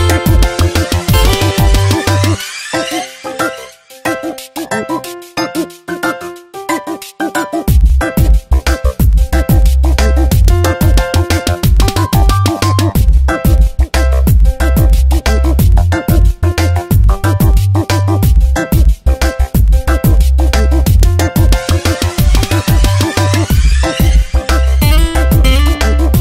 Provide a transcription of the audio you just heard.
(no speech)